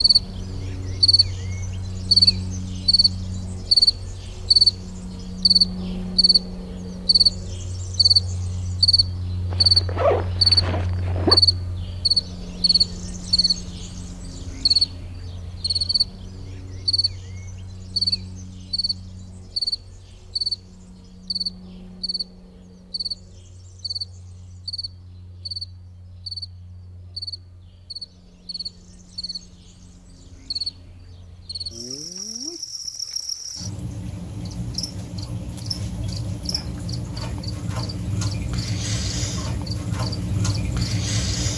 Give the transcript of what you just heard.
(no speech)